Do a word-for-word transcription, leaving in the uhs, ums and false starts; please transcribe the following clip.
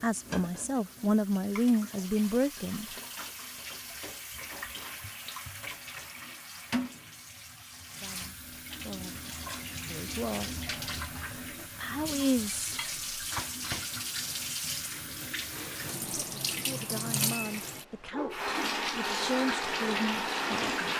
As for myself, one of my wings has been broken. Well, how is the dying man, the count, with the chance to prove me?